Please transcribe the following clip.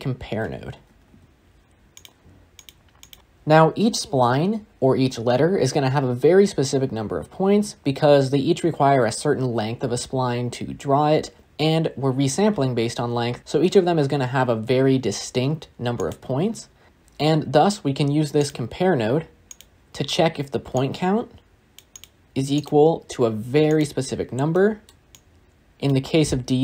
compare node. Now, each spline, or each letter, is going to have a very specific number of points because they each require a certain length of a spline to draw it, and we're resampling based on length, so each of them is going to have a very distinct number of points, and thus we can use this compare node to check if the point count is equal to a very specific number. In the case of D,